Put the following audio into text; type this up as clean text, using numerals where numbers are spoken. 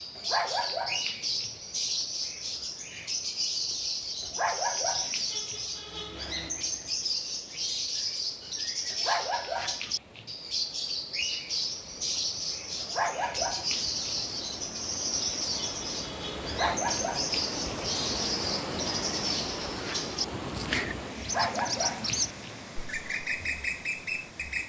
(no speech)